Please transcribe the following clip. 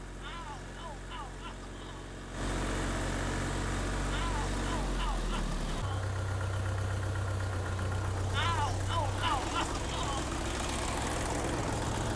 (no speech)